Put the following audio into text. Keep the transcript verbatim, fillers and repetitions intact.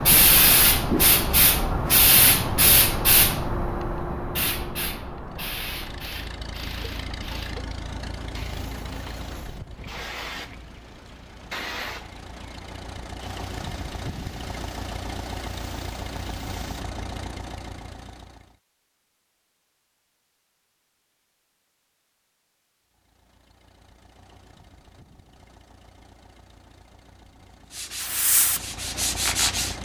(no speech)